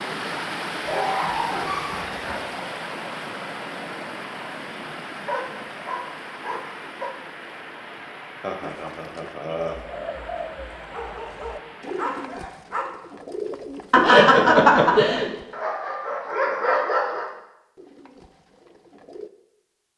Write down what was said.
(no speech)